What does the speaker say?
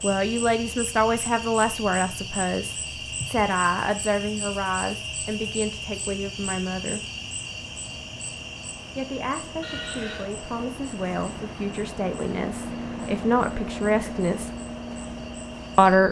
"Well, you ladies must always have the last word, I suppose," said I, observing her rise, and begin to take leave of my mother. Yet the aspect of Keighley promises well for future stateliness, if not picturesqueness. Water